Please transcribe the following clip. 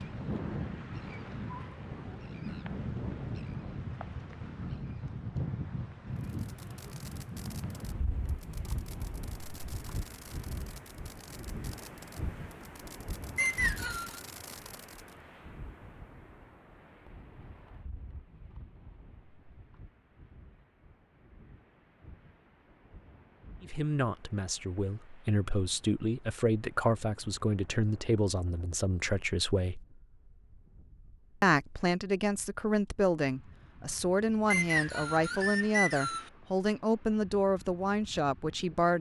"Leave him not, Master Will," interposed Stuteley, afraid that Carfax was going to turn the tables on them in some treacherous way. Back planted against the Corinth building, a sword in one hand, a rifle in the other, holding open the door of the wine shop which he barred